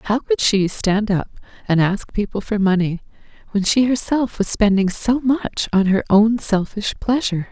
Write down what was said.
How could she stand up and ask people for money when she herself was spending so much on her own selfish pleasure?